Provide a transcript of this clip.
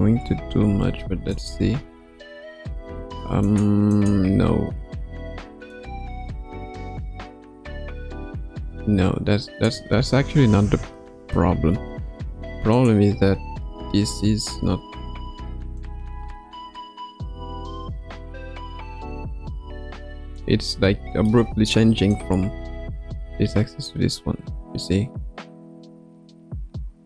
going to do much, but let's see. No, that's actually not the problem. Problem is that this is not. It's like abruptly changing from this axis to this one, you see.